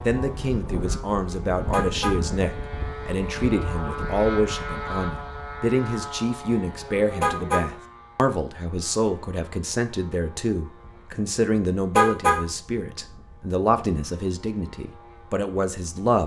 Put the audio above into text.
Then the king threw his arms about Ardashir's neck, and entreated him with all worship and honor, bidding his chief eunuchs bear him to the bath. Marveled how his soul could have consented thereto, considering the nobility of his spirit and the loftiness of his dignity. But it was his love